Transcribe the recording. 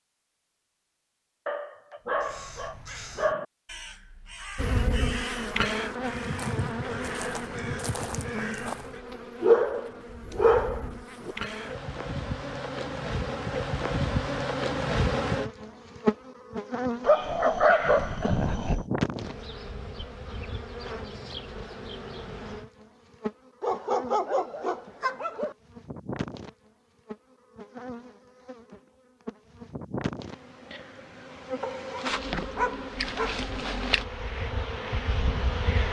(no speech)